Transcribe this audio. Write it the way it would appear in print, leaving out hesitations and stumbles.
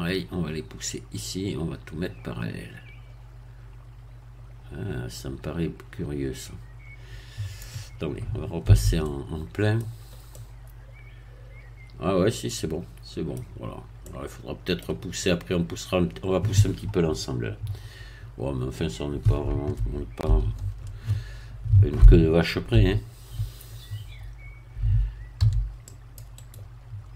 Pareil, on va les pousser ici, on va tout mettre parallèle. Ah, ça me paraît curieux ça. Attendez, on va repasser en plein. Ah ouais, si, c'est bon, voilà. Alors, il faudra peut-être repousser, après on va pousser un petit peu l'ensemble. Bon, mais enfin, ça, on n'est pas vraiment, on n'est pas une queue de vache près, hein.